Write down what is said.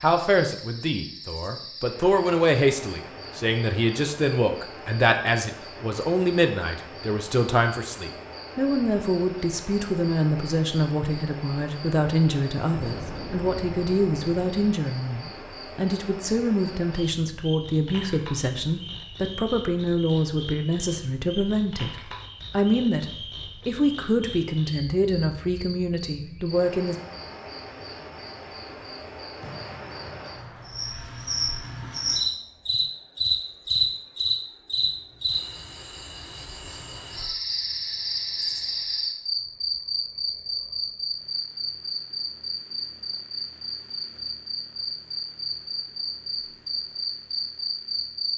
How fares it with thee, Thor?" But Thor went away hastily, saying that he had just then woke, and that as it was only midnight there was still time for sleep. No one therefore would dispute with a man the possession of what he had acquired without injury to others, and what he could use without injuring them. And it would so remove temptations toward the abuse of possession that probably no laws would be necessary to prevent it. I mean that, if we could be contented in a free community to work in this